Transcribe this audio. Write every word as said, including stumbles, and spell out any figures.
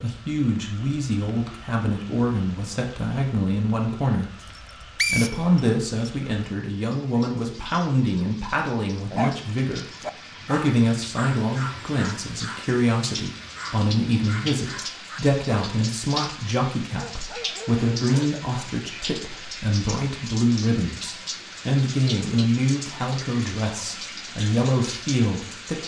A huge, wheezy old cabinet organ was set diagonally in one corner, and upon this, as we entered, a young woman was pounding and paddling with much vigor, or giving us sidelong glances of curiosity on an evening visit, decked out in a smart jockey cap with a green ostrich tip and bright blue ribbons, and gay in a new calico dress, a yellow field thick